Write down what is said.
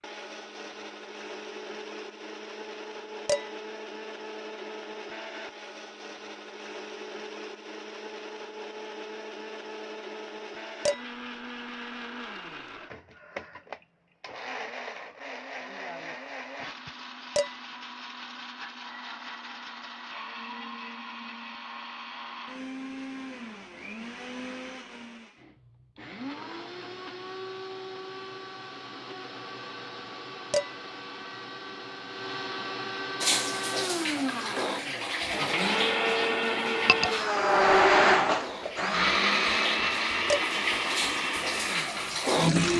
(no speech)